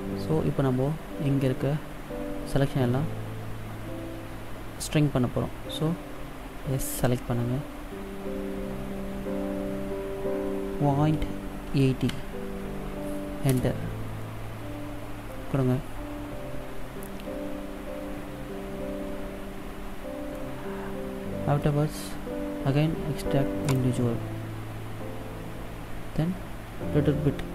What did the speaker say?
So இப்போ நம்ம இங்கே இருக்க செலெக்ஷன் எல்லாம் ஸ்ட்ரிங் பண்ண போகிறோம். ஸோ எஸ் செலக்ட் பண்ணுங்கள். 0.80 என்டர் கொடுங்க. Afterwards again extract individual, then little bit